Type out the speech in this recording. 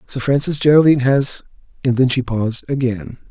So Frances Geraldine has, and then she paused again.